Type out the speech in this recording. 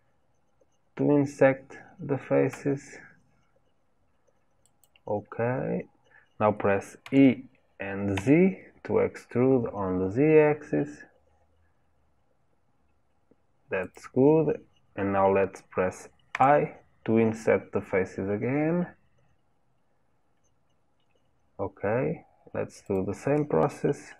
to insect the faces. Okay, now press E and Z to extrude on the Z-axis. That's good. And now let's press I to inset the faces again. Okay, let's do the same process.